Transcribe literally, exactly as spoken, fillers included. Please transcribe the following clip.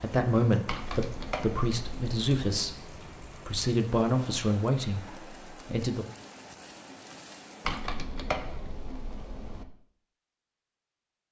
At that moment the, the priest Mentezufis, preceded by an officer in waiting, entered the